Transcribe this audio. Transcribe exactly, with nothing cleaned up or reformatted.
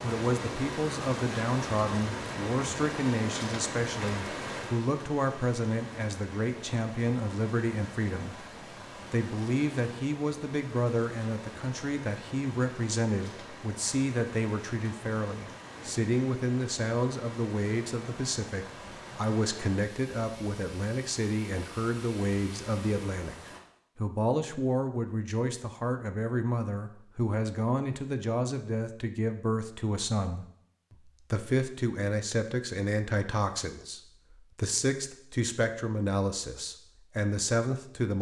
But it was the peoples of the downtrodden, war-stricken nations especially, who looked to our president as the great champion of liberty and freedom. They believed that he was the big brother and that the country that he represented would see that they were treated fairly. Sitting within the sounds of the waves of the Pacific, I was connected up with Atlantic City and heard the waves of the Atlantic. To abolish war would rejoice the heart of every mother who has gone into the jaws of death to give birth to a son. The fifth to antiseptics and antitoxins. The sixth to spectrum analysis. And the seventh to the